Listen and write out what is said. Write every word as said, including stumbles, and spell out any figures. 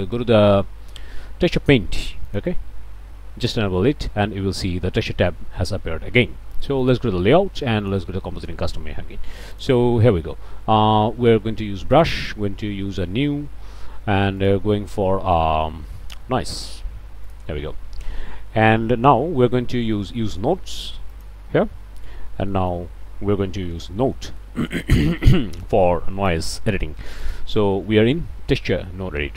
Go to the texture paint. Okay, just enable it and you will see the texture tab has appeared again. So let's go to the layout and let's go to compositing custom again. So here we go. Uh, we're going to use brush, going to use a new, and uh, going for um, nice. There we go. And now we're going to use use notes here, and now we're going to use note for noise editing. So we are in texture node editor.